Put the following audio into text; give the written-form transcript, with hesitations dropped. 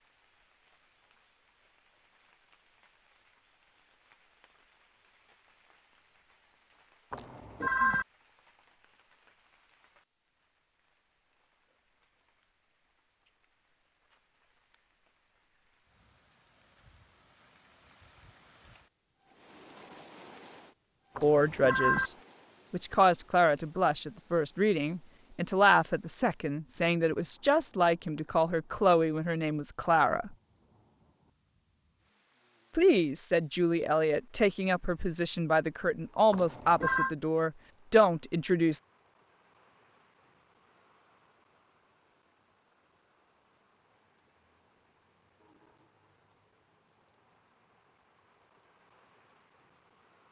Poor drudges, which caused Clara to blush at the first reading, and to laugh at the second, saying that it was just like him to call her Chloe when her name was Clara. "Please," said Julie Eliot, taking up her position by the curtain almost opposite the door, "don't introduce